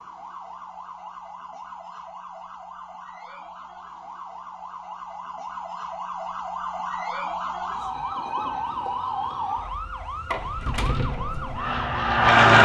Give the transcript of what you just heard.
(no speech)